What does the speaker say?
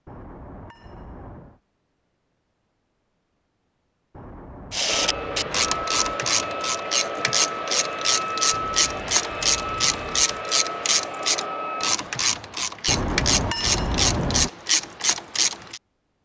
(no speech)